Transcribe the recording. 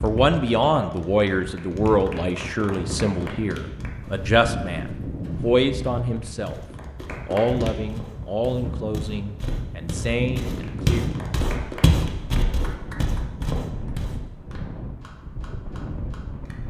For one beyond the warriors of the world lies surely symboled here, a just man, poised on himself, all loving, all enclosing, and sane and clear.